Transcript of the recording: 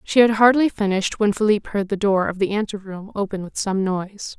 She had hardly finished when Philippe heard the door of the anteroom open with some noise.